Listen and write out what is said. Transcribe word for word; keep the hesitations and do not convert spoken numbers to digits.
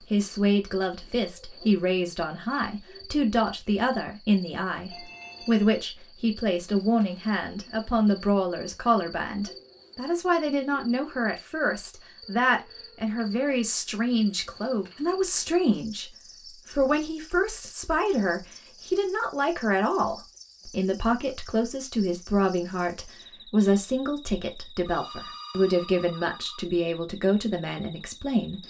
His suede gloved fist he raised on high To dot the other in the eye, With which he placed a warning hand Upon the brawler's collar band. That is why they did not know her at first, that and her very strange cloak. And that was strange, for when he first spied her he did not like her at all. In the pocket closest to his throbbing heart was a single ticket to Belpher. He would have given much to be able to go to the man and explain.